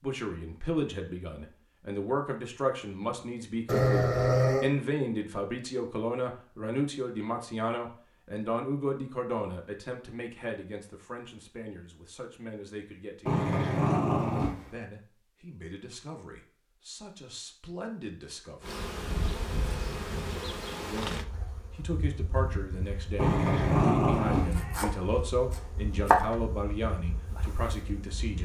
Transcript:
Butchery and pillage had begun, and the work of destruction must needs be completed. In vain did Fabrizio Colonna, Ranuzio di Marziano, and Don Ugo di Cardona attempt to make head against the French and Spaniards with such men as they could get together. Then he made a discovery. Such a splendid discovery. He took his departure the next day, leaving behind him Vitellozzo and Gianpaolo Bagliani to prosecute the siege.